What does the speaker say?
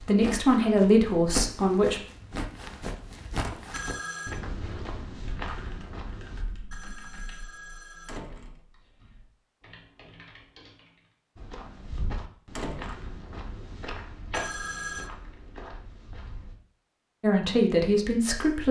The next one had a lead horse on which guaranteed that he's been scrupulously